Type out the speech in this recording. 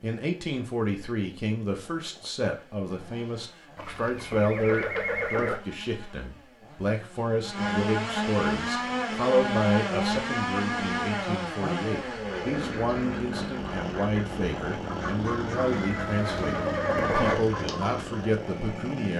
In 1843 came the first set of the famous Schwarzwälder Dorfgeschichten, Black Forest village stories, followed by a second group in 1848. These won instant and wide favor and were widely translated. People did not forget the pecuniary